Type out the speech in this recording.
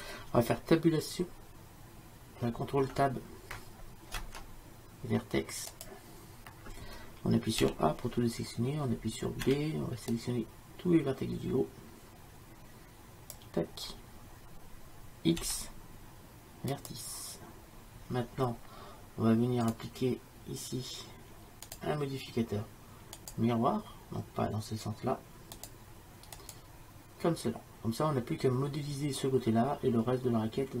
On va faire tabulation. On a CTRL Tab, vertex. On appuie sur A pour tout désélectionner. On appuie sur B. On va sélectionner tous les vertex du haut. Tac. X. Vertice. Maintenant, on va venir appliquer ici un modificateur miroir. Donc pas dans ce sens-là. Comme cela. Comme ça, on n'a plus qu'à modéliser ce côté-là et le reste de la raquette